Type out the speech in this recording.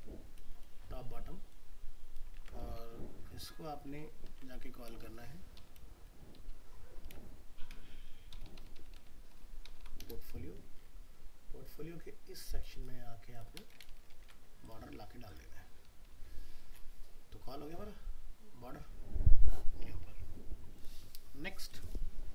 Top bottom, और इसको आपने जाके कॉल करना है पोर्टफोलियो के इस सेक्शन में आके आपने बॉर्डर लाके डाल देना है। तो कॉल हो गया हमारा बॉर्डर यहाँ पर। नेक्स्ट